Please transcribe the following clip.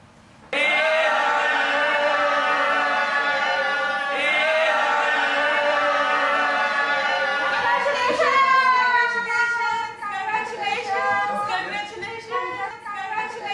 (no speech)